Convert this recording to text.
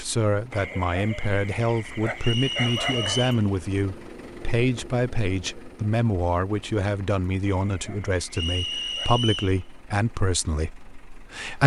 sir, that my impaired health would permit me to examine with you, page by page, the memoir which you have done me the honor to address to me, publicly and personally.